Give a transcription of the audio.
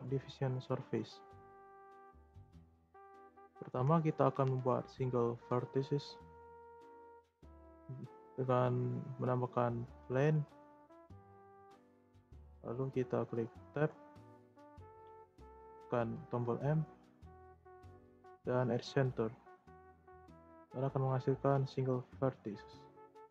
division surface. Pertama kita akan membuat single vertices dengan menambahkan plane. Lalu kita klik tab, tekan tombol M dan edge center, dan akan menghasilkan single vertices.